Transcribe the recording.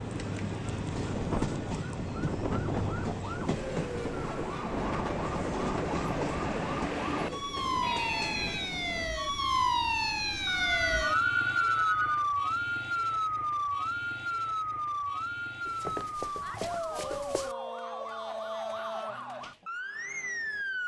(no speech)